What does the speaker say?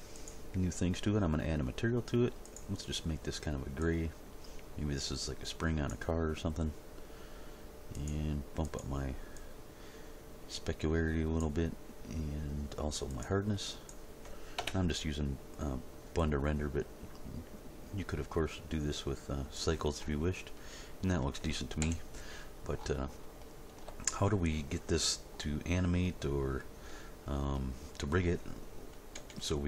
new things to it. I'm going to add a material to it. Let's just make this kind of a gray. Maybe this is like a spring on a car or something. And bump up my specularity a little bit, and also my hardness. I'm just using Blender Render, but you could of course do this with Cycles if you wished, and that looks decent to me. But how do we get this to animate or to rig it so